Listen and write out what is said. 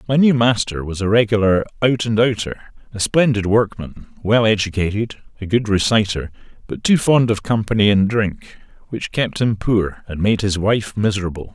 My new master was a regular out-and-outer, a splendid workman, well-educated, a good reciter, but too fond of company and drink, which kept him poor and made his wife miserable.